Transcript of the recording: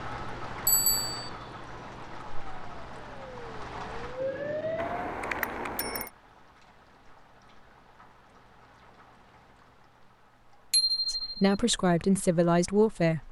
Now prescribed in civilized warfare.